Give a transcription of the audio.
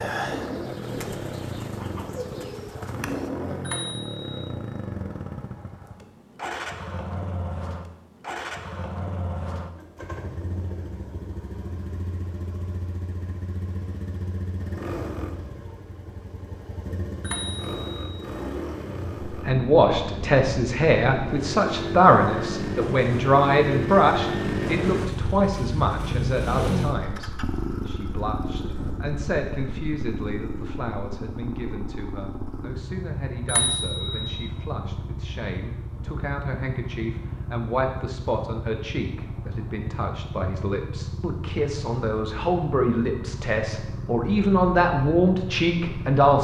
And washed Tessa's hair with such thoroughness that when dried and brushed, it looked twice as much as at other times. She blushed and said confusedly that the flowers had been given to her. No sooner had he done so than she flushed with shame, took out her handkerchief and wiped the spot on her cheek that had been touched by his lips. A kiss on those Holmbury lips, Tess, or even on that warmed cheek, and I'll